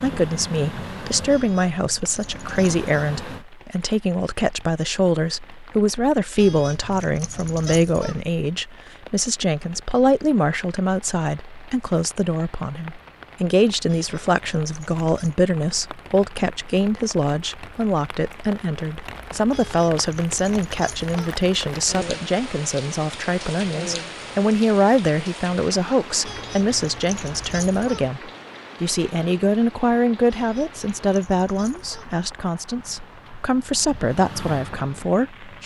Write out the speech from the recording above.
My goodness me, disturbing my house with such a crazy errand, and taking old Ketch by the shoulders, who was rather feeble and tottering from lumbago and age, Mrs. Jenkins politely marshalled him outside and closed the door upon him. Engaged in these reflections of gall and bitterness, old Ketch gained his lodge, unlocked it, and entered. Some of the fellows had been sending Ketch an invitation to sup at Jenkinson's off Tripe and Onions, and when he arrived there he found it was a hoax, and Mrs. Jenkins turned him out again. "Do you see any good in acquiring good habits insteed of bad ones?" asked Constance. "Come for supper, that's what I have come for,"